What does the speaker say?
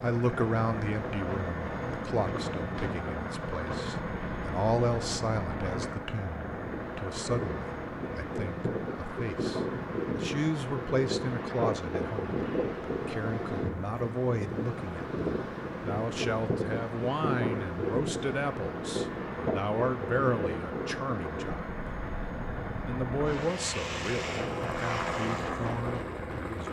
I look around the empty room, the clock still ticking in its place, and all else silent as the tomb, till suddenly, I think, a face. The shoes were placed in a closet at home. Karen could not avoid looking at them. Thou shalt have wine and roasted apples, for thou art verily a charming child. And the boy was so, really. Half-breed corn, his